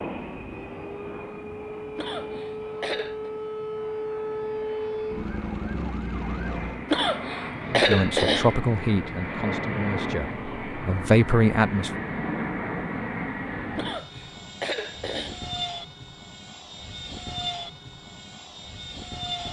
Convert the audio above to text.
Influence of tropical heat and constant moisture, a vapory atmosphere.